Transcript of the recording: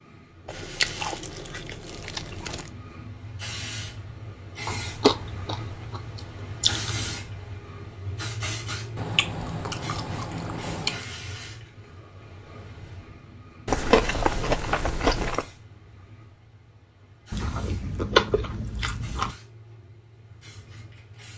(no speech)